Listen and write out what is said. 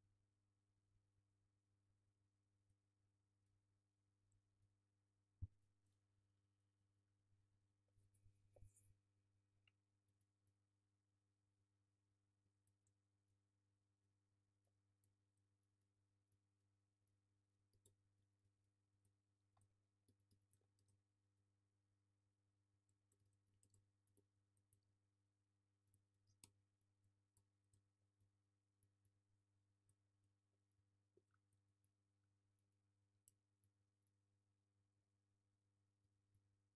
(no speech)